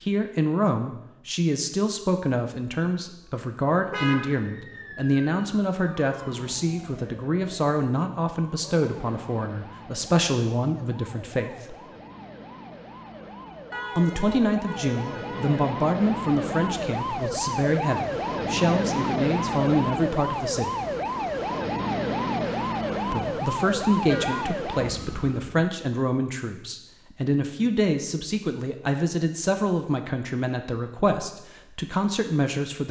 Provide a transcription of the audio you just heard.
Here in Rome, she is still spoken of in terms of regard and endearment, and the announcement of her death was received with a degree of sorrow not often bestowed upon a foreigner, especially one of a different faith. On the 29th of June, the bombardment from the French camp was very heavy, shells and grenades falling in every part of the city. The first engagement took place between the French and Roman troops, and in a few days subsequently I visited several of my countrymen at their request to concert measures for